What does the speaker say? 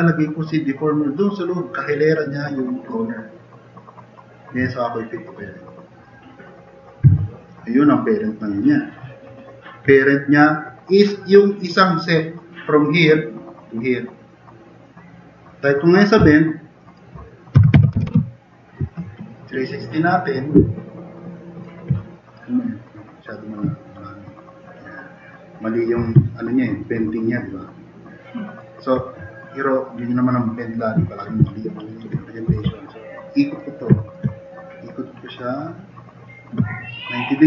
Nalagay ko si deformer doon sa loob, kahilera niya yung cloner. Kaya sa ako i-fit parent. Ayun ang parent na yun niya. Parent niya is yung isang set from here to here. Dahil kung ngayon sabihin, 360 natin, masyado mali yung ano niya, bending niya, di ba? So, pero yun naman ang bend lagi, palaging mali yung orientation. So, ikot ko to. Ikot ko siya 90 degrees.